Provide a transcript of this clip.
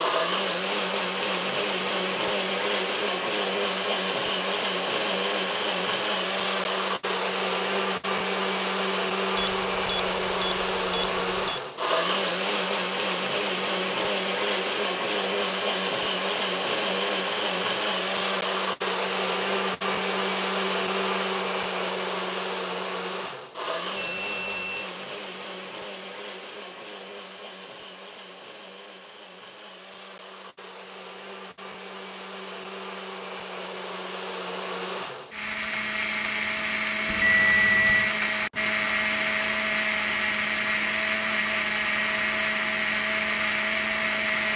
(no speech)